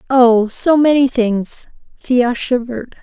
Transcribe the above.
Oh, so many things, Thea shivered.